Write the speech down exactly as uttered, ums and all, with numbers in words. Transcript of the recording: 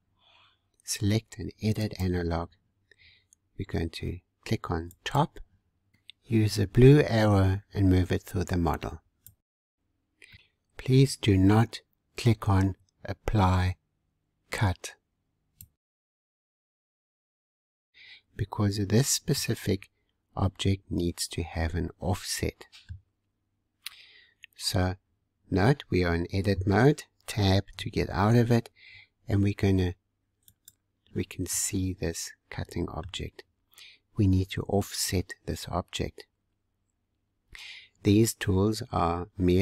select and edit analog. We're going to click on top, use the blue arrow and move it through the model. Please do not click on apply cut, because this specific object needs to have an offset. So note we are in edit mode, tab to get out of it, and we're going to we can see this cutting object. We need to offset this object. These tools are mere